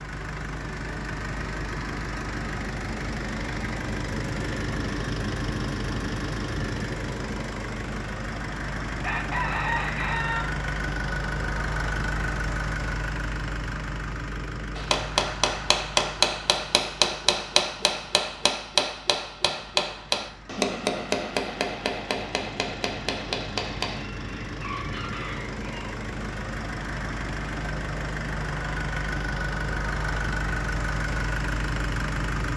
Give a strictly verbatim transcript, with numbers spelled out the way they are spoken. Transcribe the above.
(no speech)